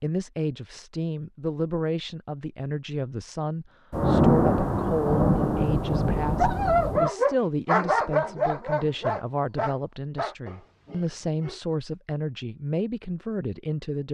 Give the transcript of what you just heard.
In this age of steam, the liberation of the energy of the sun, stored up in coal in ages past, is still the indispensable condition of our developed industry. And the same source of energy may be converted into the